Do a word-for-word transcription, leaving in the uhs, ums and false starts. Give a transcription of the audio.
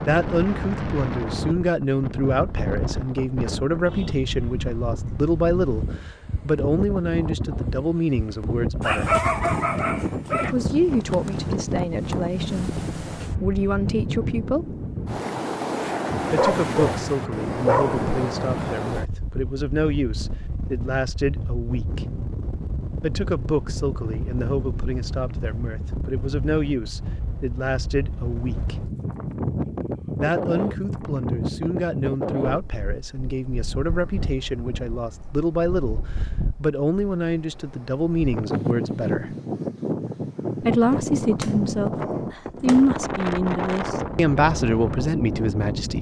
That uncouth blunder soon got known throughout Paris and gave me a sort of reputation which I lost little by little, but only when I understood the double meanings of words better. It was you who taught me to disdain adulation. Will you unteach your pupil? I took a book sulkily in the hope of putting a stop to their mirth, but it was of no use. It lasted a week. I took a book sulkily in the hope of putting a stop to their mirth, but it was of no use. It lasted a week. That uncouth blunder soon got known throughout Paris and gave me a sort of reputation which I lost little by little, but only when I understood the double meanings of words better. At last he said to himself, "There must be an end to this." The ambassador will present me to His Majesty.